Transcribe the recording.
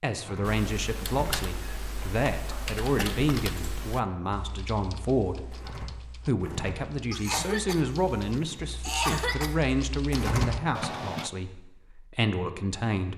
As for the Ranger ship of Locksley, that had already been given to one Master John Ford, who would take up the duties so soon as Robin and Mistress Fitzooth could arrange to render him the house at Locksley, and all it contained.